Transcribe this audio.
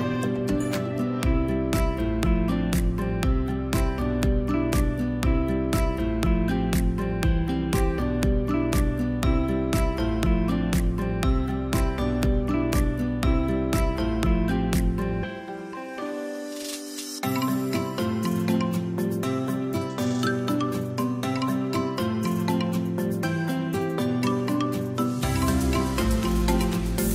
(no speech)